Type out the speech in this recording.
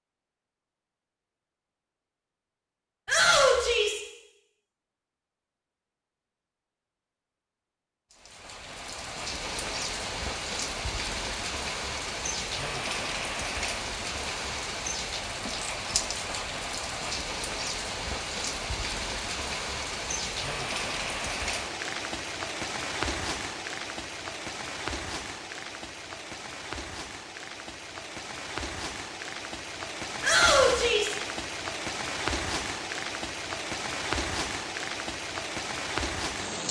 (no speech)